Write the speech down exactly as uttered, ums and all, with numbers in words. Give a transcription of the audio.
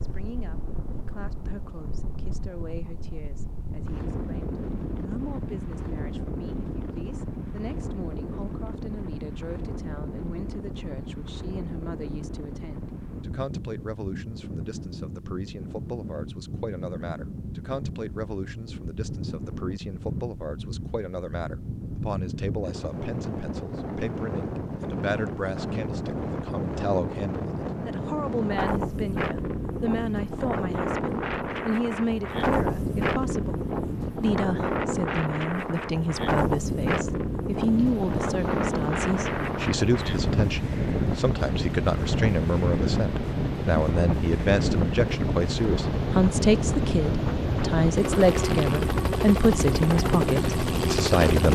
Springing up, he clasped her close and kissed away her tears, as he exclaimed, "No more business marriage for me, if you please." The next morning, Holcroft and Alida drove to town and went to the church which she and her mother used to attend. To contemplate revolutions from the distance of the Parisian foot boulevards was quite another matter. To contemplate revolutions from the distance of the Parisian foot boulevards was quite another matter. Upon his table I saw pens and pencils, paper and ink, and a battered brass candlestick with a common tallow candle in it. That horrible man has been here, the man I thought my husband, and he has made it clearer, if possible. Lida, said the man, lifting his bloodless face, if you knew all the circumstances. She seduced his attention. Sometimes he could not restrain a murmur of assent. Now and then he advanced an objection quite seriously. Hans takes the kid, ties its legs together, and puts it in his pocket. Society then